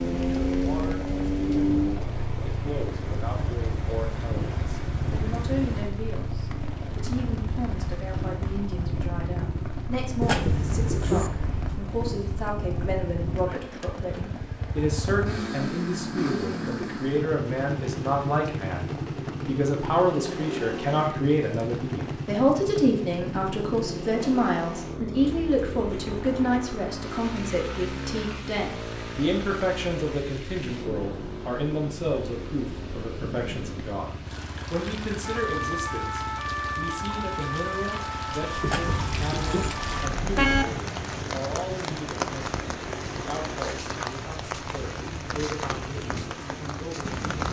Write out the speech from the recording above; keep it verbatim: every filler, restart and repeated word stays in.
Or it flows without will or intelligence. But not only no Leos, but even he promised to verify the Indians were dried up. Next morning, six o'clock, when horses with Thalcave, Gwendolen, and Broderick had got ready. It is certain and indisputable that the creator of man is not like man, because a powerless creature cannot create another being. They halted at evening after a course of thirty miles, and eagerly looked forward to a good night's rest to compensate for the fatigue of day. The imperfections of the contingent world are in themselves a proof of the perfections of God. When we consider existence, we see that the mineral, vegetable, animal, and human world are all in need of nourishment. Without health and without support, they will not live, and go extinct.